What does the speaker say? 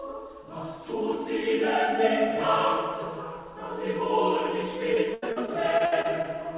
(no speech)